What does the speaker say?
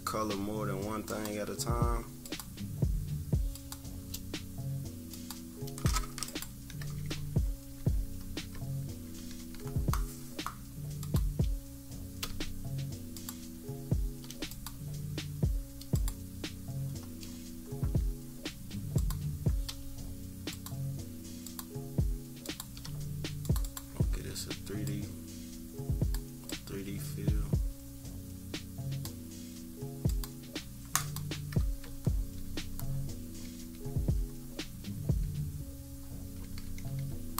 color more than one thing at a time. Okay, this is 3D fill.